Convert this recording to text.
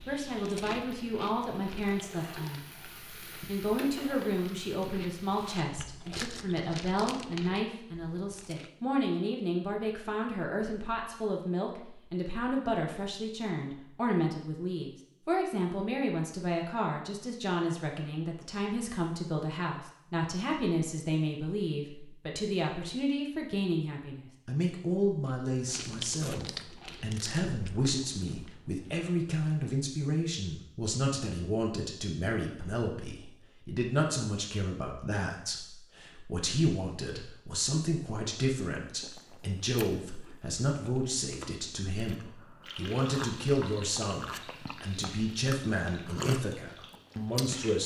First I will divide with you all that my parents left me. And going to her room, she opened a small chest and took from it a bell, a knife, and a little stick. Morning and evening, Barbaik found her earthen pots full of milk and a pound of butter freshly churned, ornamented with leaves. For example, Mary wants to buy a car, just as John is reckoning that the time has come to build a house. Not to happiness, as they may believe, but to the opportunity for gaining happiness. I make all my lace myself, and heaven visits me with every kind of inspiration. It was not that he wanted to marry Penelope. He did not so much care about that. What he wanted was something quite different, and Jove has not vouchsafed it to him. He wanted to kill your son, and to be chief man in Ithaca. Monstrous